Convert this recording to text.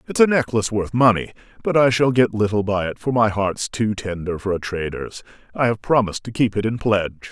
It's a necklace worth money, but I shall get little by it, for my heart's too tender for a trader's. I have promised to keep it in pledge."